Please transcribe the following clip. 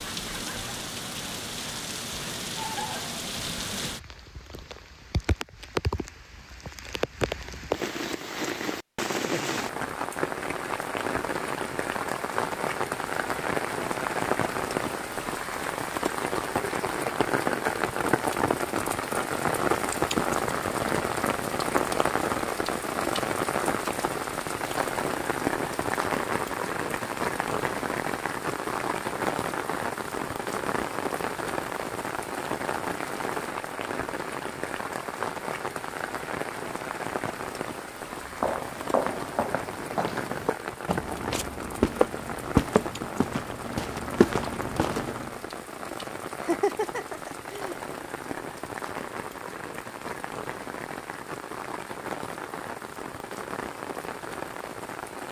(no speech)